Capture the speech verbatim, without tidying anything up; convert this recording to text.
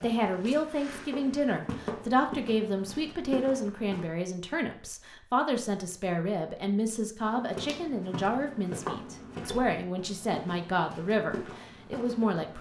They had a real Thanksgiving dinner. The doctor gave them sweet potatoes and cranberries and turnips. Father sent a spare rib, and Missus Cobb a chicken and a jar of mincemeat, swearing when she said, "My God, the river." It was more like